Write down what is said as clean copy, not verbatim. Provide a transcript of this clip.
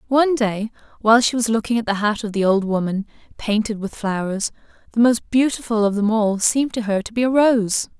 One day, while she was looking at the hat of the old woman, painted with flowers, the most beautiful of them all seemed to her to be a rose.